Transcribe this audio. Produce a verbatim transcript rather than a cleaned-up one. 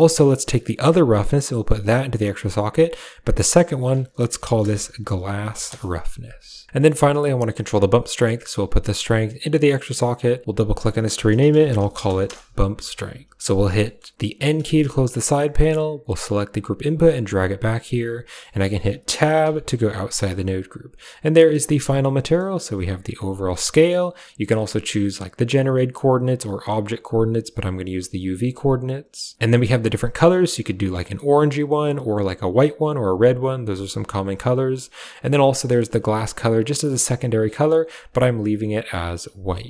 Also, let's take the other roughness and we'll put that into the extra socket. But the second one, let's call this glass roughness. And then finally, I want to control the bump strength. So we'll put the strength into the extra socket. We'll double click on this to rename it and I'll call it bump strength. So we'll hit the N key to close the side panel. We'll select the group input and drag it back here. And I can hit tab to go outside the node group. And there is the final material. So we have the overall scale. You can also choose like the generated coordinates or object coordinates, but I'm going to use the U V coordinates. And then we have the different colors. So you could do like an orangey one or like a white one or a red one. Those are some common colors. And then also there's the glass color just as a secondary color, but I'm leaving it as white.